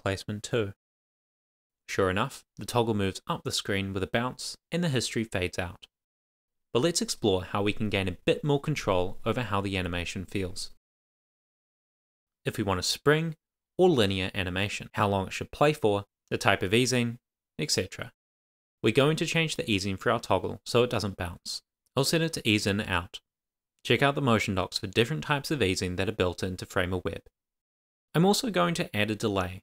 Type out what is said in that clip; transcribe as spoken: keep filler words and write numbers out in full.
placement too. Sure enough, the toggle moves up the screen with a bounce and the history fades out. But let's explore how we can gain a bit more control over how the animation feels. If we want a spring or linear animation, how long it should play for, the type of easing, et cetera. We're going to change the easing for our toggle so it doesn't bounce. I'll set it to ease in and out. Check out the motion docs for different types of easing that are built into Framer Web. I'm also going to add a delay